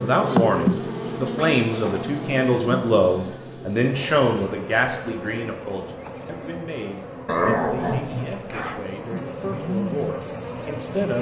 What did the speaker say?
Without warning, the flames of the two candles went low, and then shone with a ghastly green effulgence. Have been made by the AEF this way during the First World War, instead of